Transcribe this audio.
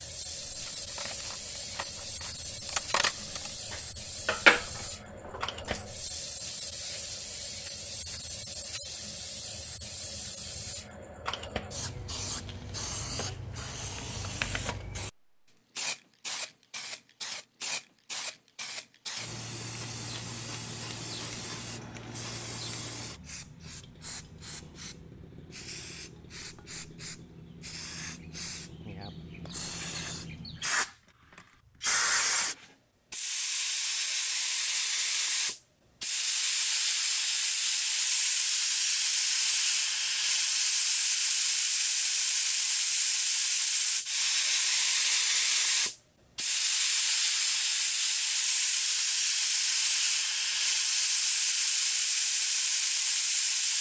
(no speech)